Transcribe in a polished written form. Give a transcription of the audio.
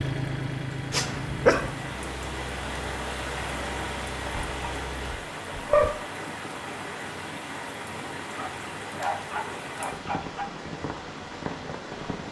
(no speech)